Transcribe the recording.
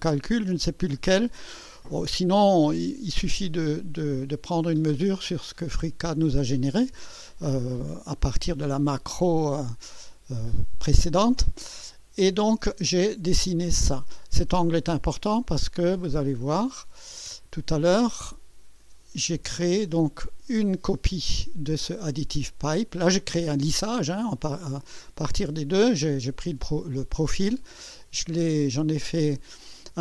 calcul, je ne sais plus lequel. Bon, sinon, il suffit de prendre une mesure sur ce que FreeCAD nous a généré à partir de la macro précédente. Et donc, j'ai dessiné ça. Cet angle est important parce que, vous allez voir, tout à l'heure, j'ai créé donc une copie de ce additive pipe. Là, j'ai créé un lissage à partir des deux. J'ai pris le profil, j'en ai fait